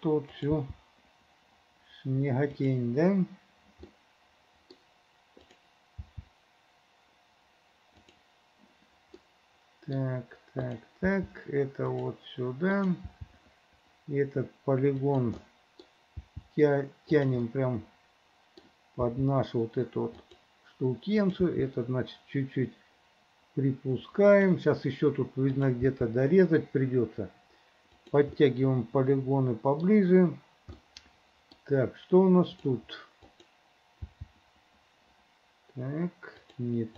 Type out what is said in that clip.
Тут все снеготень, да? Так, это вот сюда. И этот полигон тянем прям под нашу вот эту вот штукенцию. Это значит чуть-чуть припускаем. Сейчас еще тут видно где-то дорезать придется. Подтягиваем полигоны поближе. Так, что у нас тут? Так, не